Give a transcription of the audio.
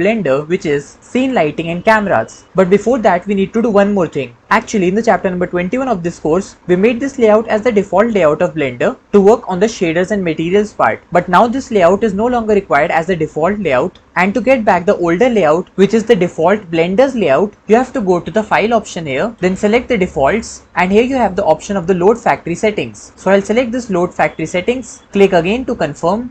Blender, which is scene lighting and cameras. But before that we need to do one more thing. Actually, in the chapter number 21 of this course, we made this layout as the default layout of Blender to work on the shaders and materials part. But now this layout is no longer required as the default layout, and to get back the older layout, which is the default Blender's layout, you have to go to the file option here, then select the defaults, and here you have the option of the load factory settings. So I'll select this load factory settings, click again to confirm,